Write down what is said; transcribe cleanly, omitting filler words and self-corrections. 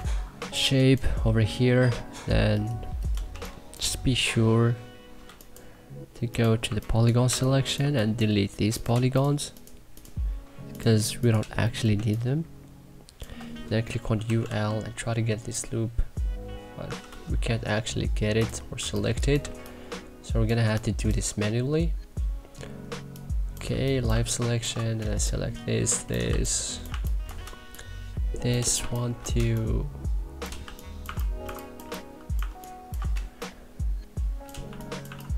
shape over here, then just be sure to go to the polygon selection and delete these polygons because we don't actually need them. Then click on UL and try to get this loop, but we can't actually get it or select it, so we're gonna have to do this manually. Okay, live selection, and I select this 1, 2.